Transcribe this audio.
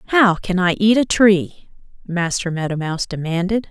"How can I eat a tree?" Master Meadow Mouse demanded.